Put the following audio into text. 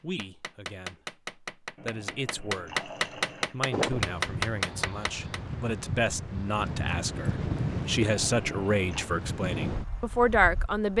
We again. That is its word. Mine too now from hearing it so much. But it's best not to ask her. She has such a rage for explaining. Before dark, on the